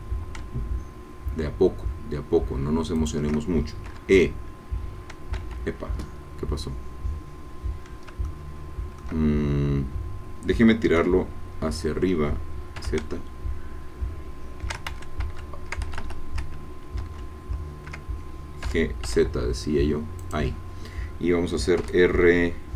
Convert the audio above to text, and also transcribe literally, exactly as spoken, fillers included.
De a poco, de a poco, no nos emocionemos mucho. E. Epa, ¿qué pasó? Mm, déjeme tirarlo hacia arriba. Z. G, Z, decía yo. Ahí. Y vamos a hacer R.